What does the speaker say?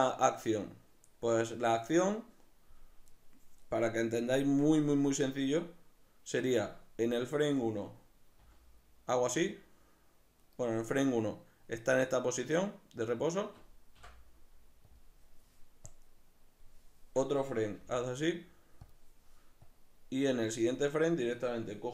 acción. Pues la acción, para que entendáis muy sencillo, sería en el frame 1, hago así. Bueno, en el frame 1 está en esta posición de reposo. Otro frame hace así. Y en el siguiente frame directamente cojo